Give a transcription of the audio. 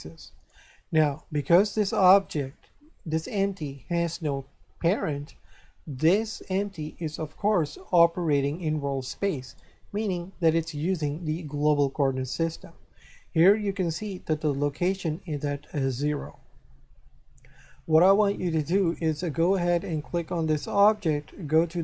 Now, because this object, this empty, has no parent, this empty is of course operating in world space, meaning that it's using the global coordinate system. Here you can see that the location is at 0. What I want you to do is go ahead and click on this object, go to